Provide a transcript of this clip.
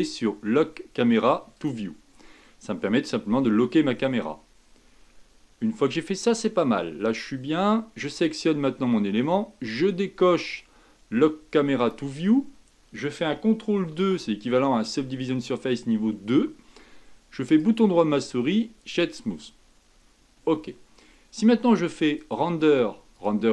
sur Lock Camera to View. Ça me permet tout simplement de locker ma caméra. Une fois que j'ai fait ça, c'est pas mal. Là, je suis bien. Je sélectionne maintenant mon élément. Je décoche Lock Camera to View. Je fais un CTRL 2, c'est équivalent à un Subdivision Surface niveau 2. Je fais bouton droit de ma souris, Shade Smooth. OK. Si maintenant je fais Render